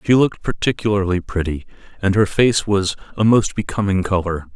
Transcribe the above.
She looked particularly pretty, and her face was a most becoming color.